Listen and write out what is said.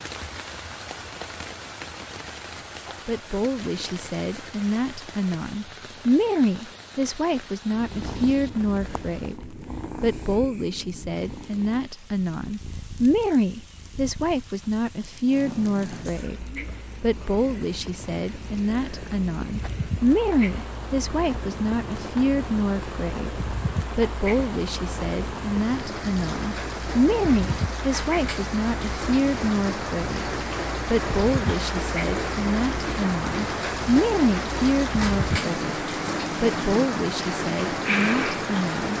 But boldly she said, and that anon, "Marry, this wife was not afeard nor afraid." But boldly she said, and that anon, "Marry, this wife was not afeard nor afraid." But boldly she said, and that anon, "Marry, this wife was not afeard nor afraid." But boldly she said, and that anon, "Marry, this wife was not afeard nor afraid." But boldly she said, and that anon, "Marry, feared nor afraid." But boldly she said, and that anon,